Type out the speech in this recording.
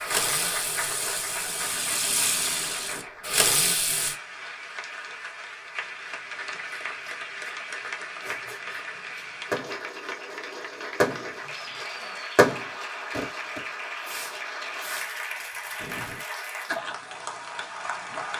(no speech)